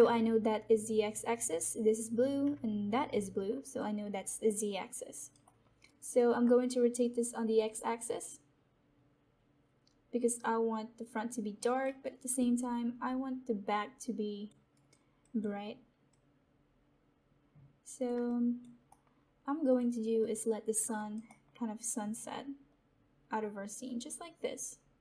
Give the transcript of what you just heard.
So I know that is the x-axis, this is blue, and that is blue, so I know that's the z-axis. So I'm going to rotate this on the x-axis because I want the front to be dark, but at the same time I want the back to be bright. So I'm going to do is let the sun kind of sunset out of our scene, just like this.